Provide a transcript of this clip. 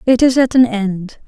It is at an end.